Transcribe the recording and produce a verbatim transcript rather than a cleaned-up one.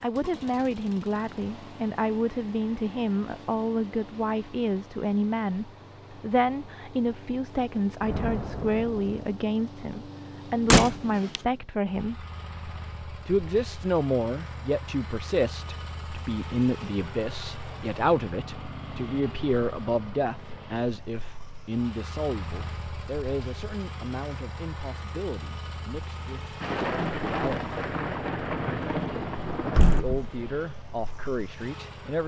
I would have married him gladly, and I would have been to him all a good wife is to any man. Then, in a few seconds I turned squarely against him, and lost my respect for him. To exist no more, yet to persist, to be in the abyss, yet out of it, to reappear above death, as if indissoluble, there is a certain amount of impossibility mixed with reality. The old theater off Curry Street, and every